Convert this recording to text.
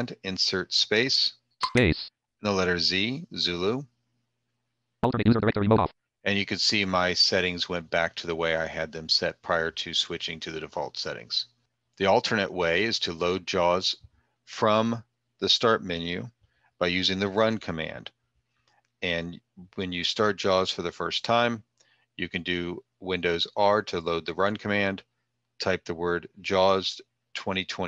insert space. Space. The letter Z, Zulu. Alternate user directory mode off. And you can see my settings went back to the way I had them set prior to switching to the default settings. The alternate way is to load JAWS from the start menu by using the run command. And when you start JAWS for the first time, you can do Windows R to load the run command, type the word JAWS 2020